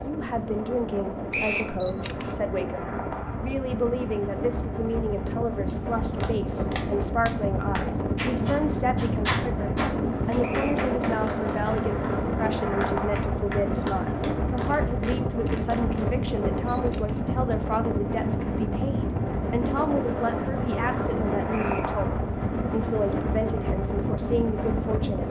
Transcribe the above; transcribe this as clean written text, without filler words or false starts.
"You have been drinking, I suppose," said Wakem, really believing that this was the meaning of Tulliver's flushed face and sparkling eyes. His firm step becomes quicker, and the corners of his mouth rebel against the compression which is meant to forbid a smile. Her heart had leaped with the sudden conviction that Tom was going to tell their father the debts could be paid, and Tom would have let her be absent when that news was told. Influence prevented him from foreseeing the good fortune